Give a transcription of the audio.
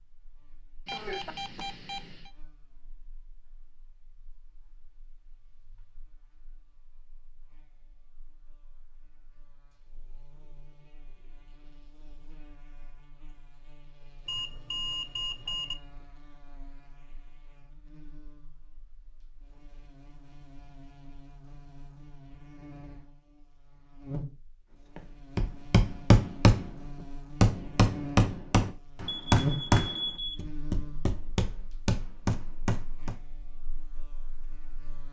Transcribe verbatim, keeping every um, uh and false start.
(no speech)